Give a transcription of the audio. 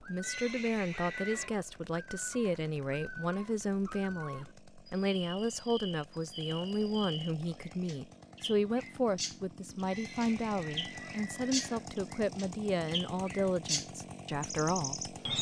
Mr. de Baron thought that his guest would like to see, at any rate, one of his own family, and Lady Alice Holdenough was the only one whom he could meet. So he went forth with this mighty fine dowry, and set himself to equip Medea in all diligence. After all,